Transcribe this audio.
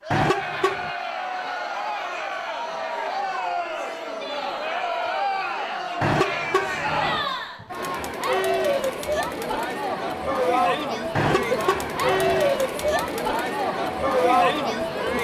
(no speech)